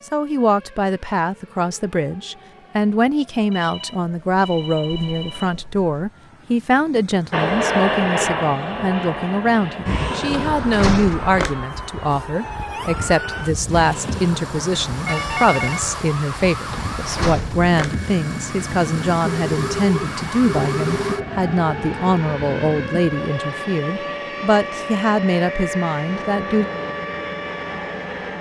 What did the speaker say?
So he walked by the path across the bridge, and when he came out on the gravel road near the front door, he found a gentleman smoking a cigar and looking around him. She had no new argument to offer, except this last interposition of Providence in her favor. What grand things his cousin John had intended to do by him had not the honorable old lady interfered, but he had made up his mind that